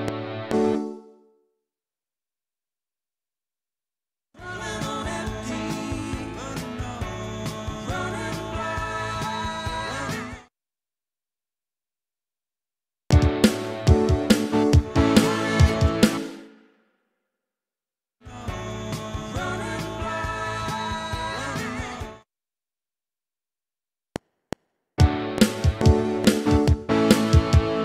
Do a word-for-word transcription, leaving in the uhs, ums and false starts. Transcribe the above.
(no speech)